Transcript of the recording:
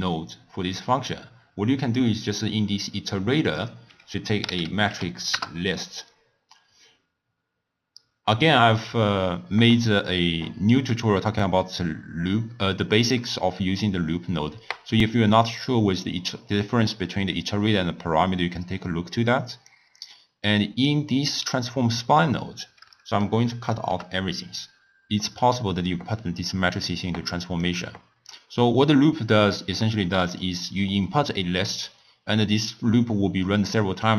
node for this function. What you can do is just in this iterator to take a matrix list. Again, I've made a new tutorial talking about the basics of using the loop node. So if you're not sure with the difference between the iterator and the parameter, you can take a look to that. And in this transform spline node, so I'm going to cut out everything. It's possible that you put these matrices into transformation. So what the loop essentially does is you input a list, and this loop will be run several times